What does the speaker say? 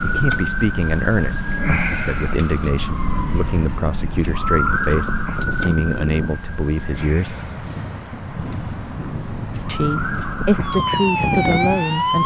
"You can't be speaking in earnest," he said with indignation, looking the prosecutor straight in the face, seeming unable to believe his ears. "Chief, if the tree stood alone and